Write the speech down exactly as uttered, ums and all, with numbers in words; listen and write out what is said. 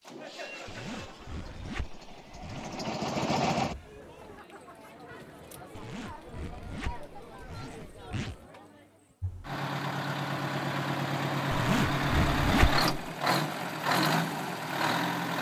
(no speech)